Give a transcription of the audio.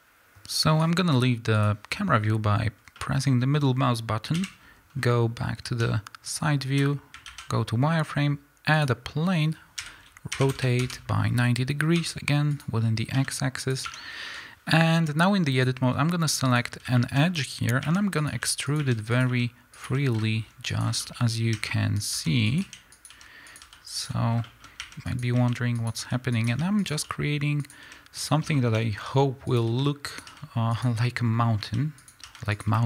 So I'm gonna leave the camera view by pressing the middle mouse button, go back to the side view, go to wireframe, add a plane, rotate by 90 degrees again within the x-axis. And now in the edit mode, I'm gonna select an edge here and I'm gonna extrude it very freely, just as you can see. So you might be wondering what's happening, and I'm just creating something that I hope will look like a mountain,